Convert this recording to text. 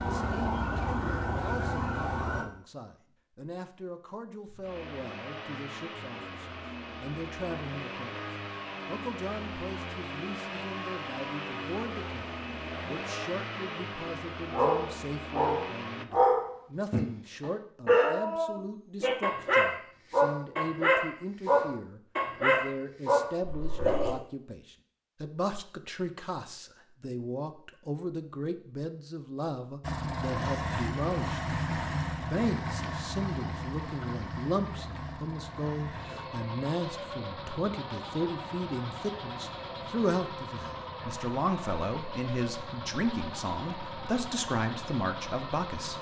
alongside, and after a cordial farewell to the ship's officers and their traveling acquaintance, Uncle John placed his nieces and their baggage aboard the plane, which shortly deposited them safely at home. Nothing short of absolute destruction seemed able to interfere with their established occupation. At Boskatcheekassa, they walked over the great beds of lava that had demolished them. Banks of cinders looking like lumps of pumice stone amassed from 20 to 30 feet in thickness throughout the valley. Mr. Longfellow, in his drinking song, thus describes the March of Bacchus.